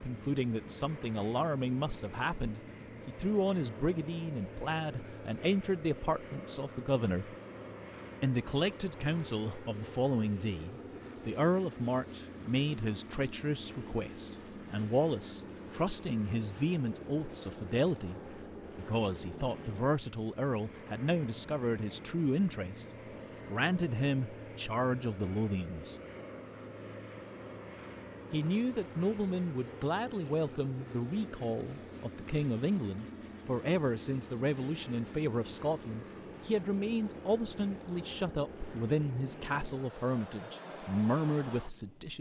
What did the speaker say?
Concluding that something alarming must have happened, he threw on his brigandine and plaid and entered the apartments of the governor. In the collected council of the following day, the Earl of March made his treacherous request, and Wallace, trusting his vehement oaths of fidelity, because he thought the versatile Earl had now discovered his true interest, granted him charge of the Lothians. He knew that noblemen would gladly welcome the recall of the King of England, for ever since the revolution in favour of Scotland, he had remained obstinately shut up within his castle of Hermitage, murmured with seditious